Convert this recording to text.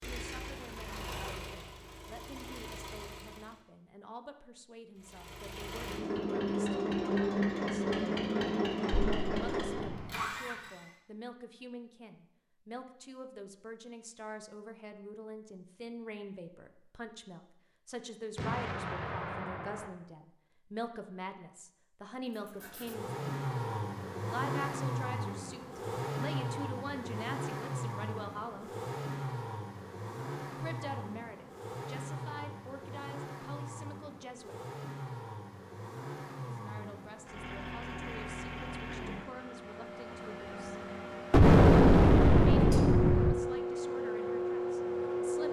suffer their men to die. Let them be as they had not been, and all but persuade himself that they were mother's milk, purefoy, the milk of human kin, milk too of those burgeoning stars overhead rutilant in thin rain vapor, punch milk, such as those rioters would quaff in their guzzling den, milk of madness, the honey milk of kings. Live axle drives your suit, lay you 2-to-1, Janatzi licks in Runnywell Hollow. Ripped out of Meredith, jessified, orchidized, polysemical Jesuit. His marital breast is the repository of secrets which decorum is reluctant to abuse. A slight disorder in her dress, a slip